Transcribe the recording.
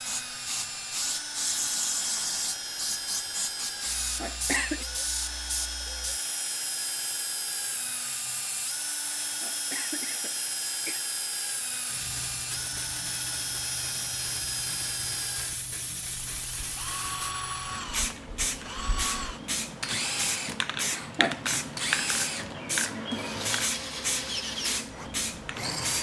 (no speech)